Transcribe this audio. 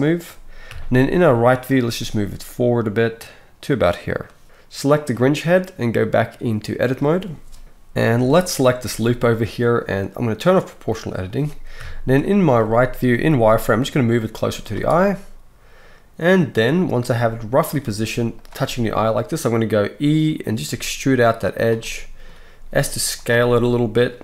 move. And then in our right view, let's just move it forward a bit to about here. Select the Grinch head and go back into edit mode. And let's select this loop over here, and I'm going to turn off proportional editing. Then in my right view in wireframe, I'm just going to move it closer to the eye. And then once I have it roughly positioned, touching the eye like this, I'm going to go E and just extrude out that edge. S to scale it a little bit.